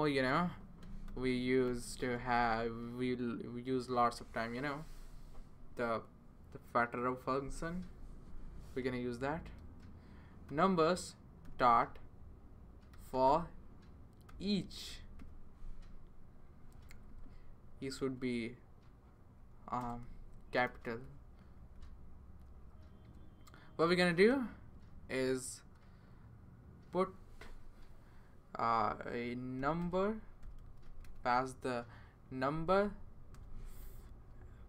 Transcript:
you know, we use lots of time, you know, the factor of function, we're gonna use that. Numbers dot for each would be capital. What we're gonna do is put a number, pass the number